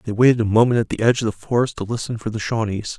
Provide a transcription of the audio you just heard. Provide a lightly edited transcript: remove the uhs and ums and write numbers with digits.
They waited a moment at the edge of the forest to listen for the Shawnees.